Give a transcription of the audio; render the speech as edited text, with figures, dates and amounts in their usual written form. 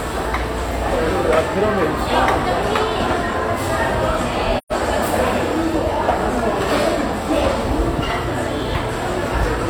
(no speech)